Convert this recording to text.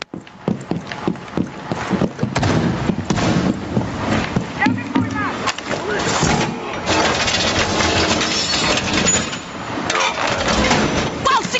(no speech)